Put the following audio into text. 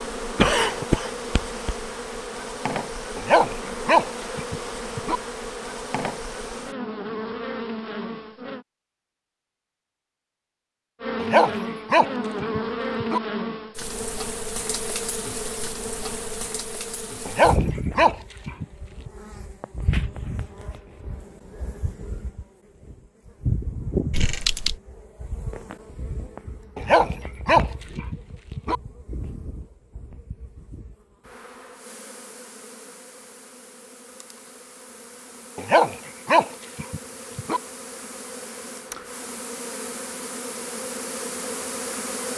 (no speech)